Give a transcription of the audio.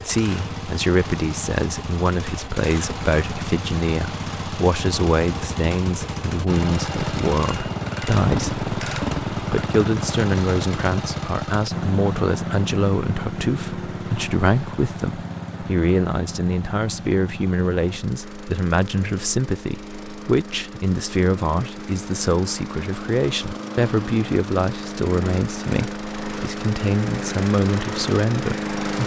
sea, as Euripides says in one of his plays about Iphigenia, washes away the stains and wounds of war dies. But Guildenstern and Rosencrantz are as immortal as Angelo and Tartuffe, and should rank with them. He realised in the entire sphere of human relations that imaginative sympathy, which, in the sphere of art, is the sole secret of creation. Whatever beauty of life still remains to me is contained in some moment of surrender,